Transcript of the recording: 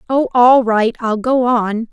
Oh, all right, I'll go on.